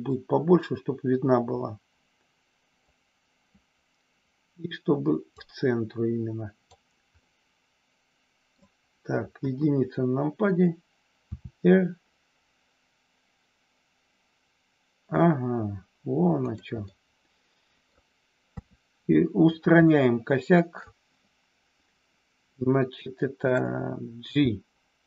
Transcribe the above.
будет побольше, чтобы видна была. И чтобы к центру именно. Так, единица на нампаде. R. Ага, вон оно что. И устраняем косяк. Значит, это G.